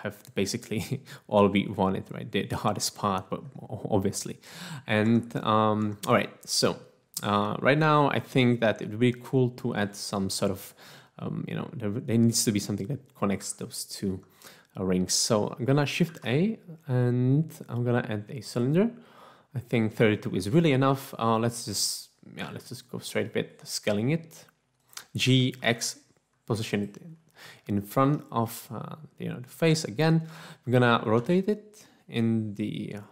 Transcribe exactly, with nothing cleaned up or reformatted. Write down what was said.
have basically all we wanted, right? The, the hardest part, but obviously. And um, all right, so uh, right now I think that it would be cool to add some sort of, um, you know, there, there needs to be something that connects those two uh, rings. So I'm gonna shift A and I'm gonna add a cylinder. I think thirty-two is really enough. Uh, let's just, yeah, let's just go straight with scaling it. G, X, position it in. in front of uh, you know, the face again. We're gonna rotate it in the